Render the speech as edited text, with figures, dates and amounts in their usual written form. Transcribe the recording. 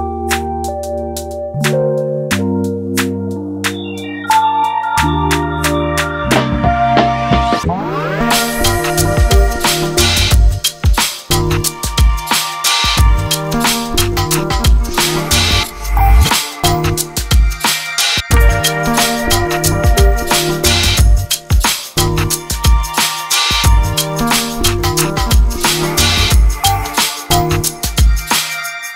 (no speech)